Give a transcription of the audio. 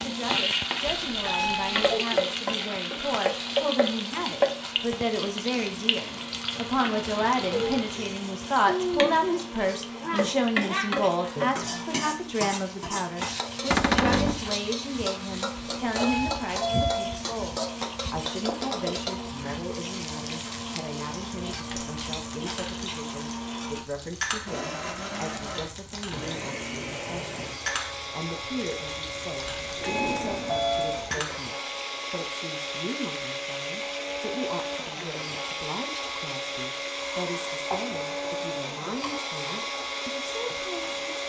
The judges, judging Aladdin by his habit to be very poor, told him he had it, but that it was very dear. Upon which Aladdin, penetrating his thoughts, pulled out his purse, and showing him some gold, asked for half a dram of the powder, which the druggist weighed and gave him, telling him the price was a piece of gold. I shouldn't have ventured to meddle in the matter had I not intended to put myself in such a position, with reference to him, as to justify mine asking the question. And the peer, as you say, gives himself up to its full heat. But it seems to me, my dear fellow, that you ought to be very much obliged to Crosbie. That is to say, if you've a mind to. You're so polite.